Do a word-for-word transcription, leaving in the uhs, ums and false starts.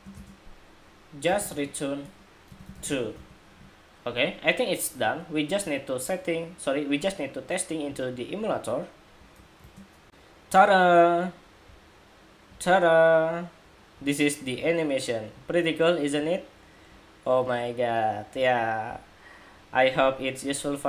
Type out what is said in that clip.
just return true. Okay, I think it's done. We just need to setting, sorry, we just need to testing into the emulator. Ta-da! Ta-da! This is the animation. Pretty cool, isn't it? Oh my god, yeah. I hope it's useful for